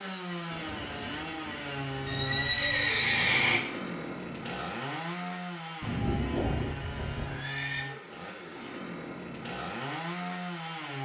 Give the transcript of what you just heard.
(no speech)